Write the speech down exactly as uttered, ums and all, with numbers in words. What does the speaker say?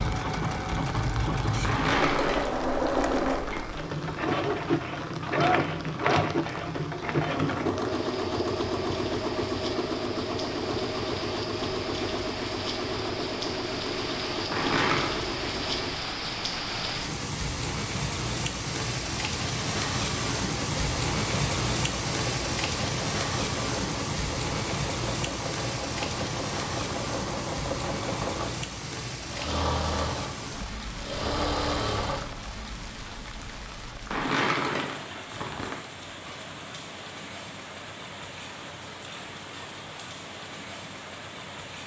(no speech)